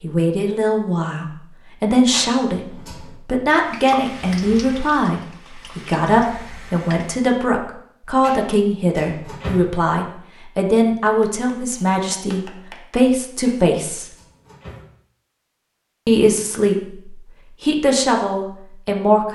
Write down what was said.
He waited a little while and then shouted, but not getting any reply. He got up and went to the brook. Call the king hither, he replied, and then I will tell his majesty face to face. He is asleep. Heat the shovel and more